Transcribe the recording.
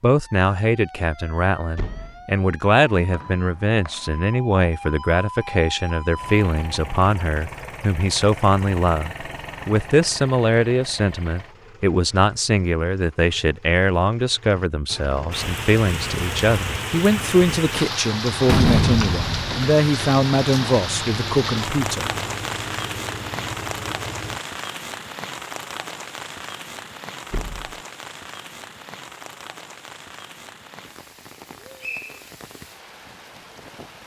Both now hated Captain Rattlin and would gladly have been revenged in any way for the gratification of their feelings upon her whom he so fondly loved. With this similarity of sentiment, it was not singular that they should ere long discover themselves in feelings to each other. He went through into the kitchen before he met anyone, and there he found Madame Voss with the cook and Peter.